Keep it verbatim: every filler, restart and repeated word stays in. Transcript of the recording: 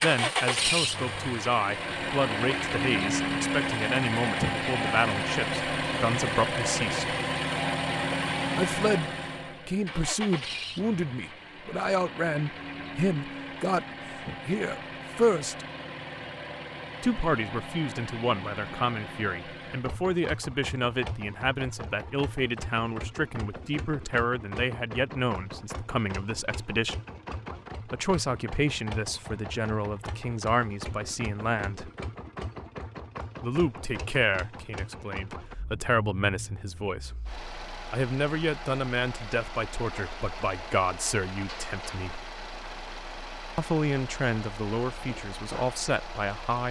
Then, as telescope to his eye, Blood raked the haze, expecting at any moment to behold the battling ships. Guns abruptly ceased. I fled. Kane pursued, wounded me, but I outran him, got here first. Two parties were fused into one by their common fury, and before the exhibition of it, the inhabitants of that ill-fated town were stricken with deeper terror than they had yet known since the coming of this expedition. A choice occupation this for the general of the king's armies by sea and land. "The loop, take care," Kane explained, a terrible menace in his voice. "I have never yet done a man to death by torture, but by God, sir, you tempt me." The Aphelion trend of the lower features was offset by a high,